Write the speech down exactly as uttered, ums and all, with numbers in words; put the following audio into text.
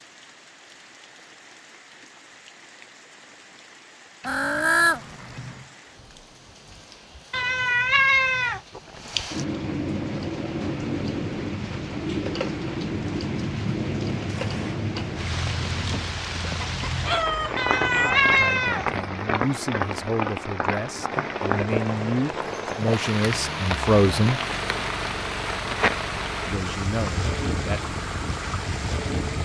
Loosening his hold of her dress, remaining mute, motionless, and frozen. Though she knows that